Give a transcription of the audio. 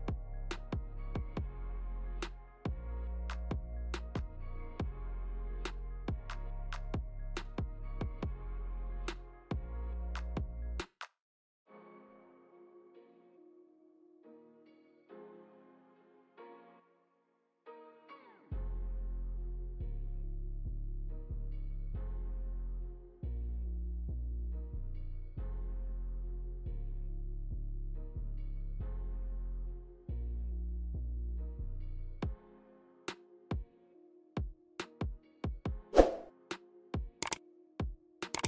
(no speech)